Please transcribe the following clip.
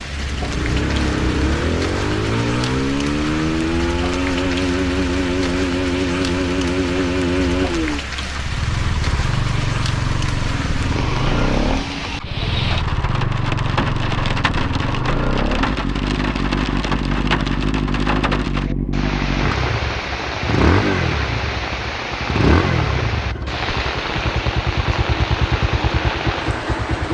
(no speech)